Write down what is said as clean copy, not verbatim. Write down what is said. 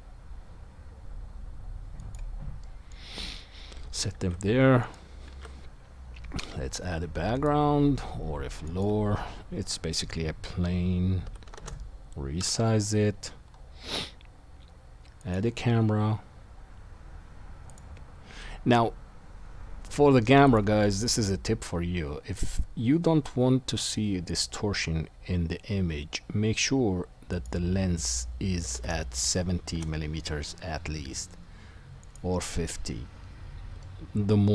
Set them there. Let's add a background, or a floor. It's basically a plane. Resize it. Add a camera. Now for the camera, guys, this is a tip for you. If you don't want to see a distortion in the image, make sure that the lens is at 70 millimeters at least, or 50. The more